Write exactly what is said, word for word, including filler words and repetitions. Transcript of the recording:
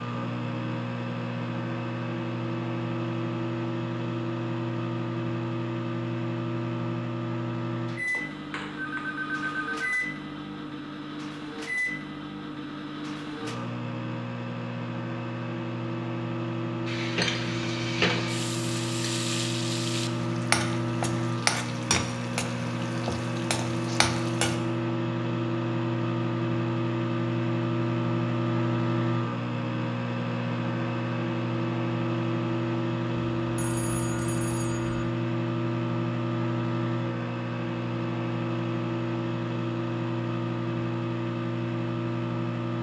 (no speech)